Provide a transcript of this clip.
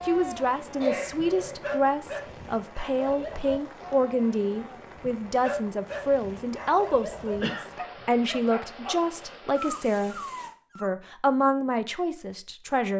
She was dressed in the sweetest dress of pale pink organdie, with dozens of frills and elbow sleeves, and she looked just like a seraph among my choicest treasures.